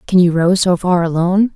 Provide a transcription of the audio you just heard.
Can you row so far alone?